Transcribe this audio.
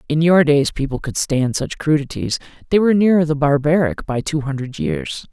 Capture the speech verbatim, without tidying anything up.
In your days people could stand such crudities. They were nearer the barbaric by two hundred years.